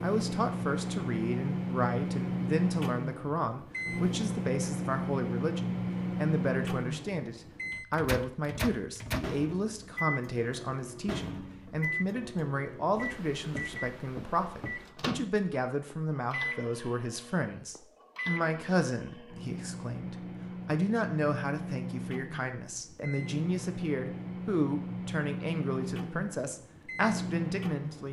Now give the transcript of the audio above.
I was taught first to read and write and then to learn the Quran, which is the basis of our holy religion, and the better to understand it, I read with my tutors, the ablest commentators on his teaching, and committed to memory all the traditions respecting the Prophet, which have been gathered from the mouth of those who were his friends. "My cousin," he exclaimed, "I do not know how to thank you for your kindness." And the genius appeared, who, turning angrily to the princess, asked indignantly,